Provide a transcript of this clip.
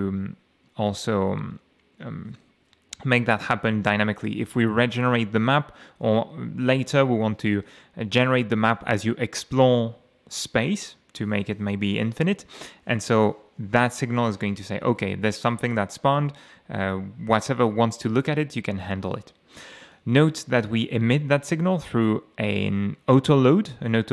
also make that happen dynamically. If we regenerate the map, or later we want to generate the map as you explore space to make it maybe infinite, and so that signal is going to say, okay, there's something that spawned, whatever wants to look at it, you can handle it. Note that we emit that signal through an auto load. An auto